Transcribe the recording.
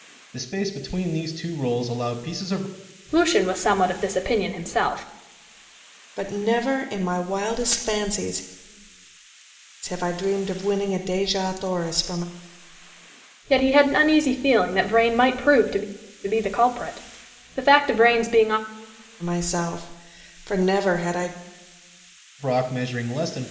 The space between these two rolls allowed pieces of... Lucian was somewhat of this opinion himself. But never in my wildest fancies have I dreamed of winning a Deja Thoris from... Yet he had an uneasy feeling that Vrain might prove to be the culprit. The fact of Vrain's being on... myself, for never had I... Brock, measuring less than